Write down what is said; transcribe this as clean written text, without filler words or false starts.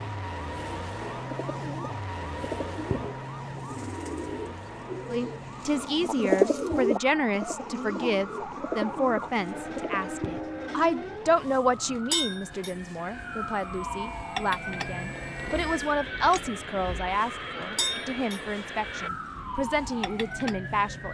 'Tis easier for the generous to forgive than for offense to ask it. I don't know what you mean, Mr. Dinsmore, replied Lucy, laughing again. But it was one of Elsie's curls I asked for, to him for inspection, presenting it with a timid, bashful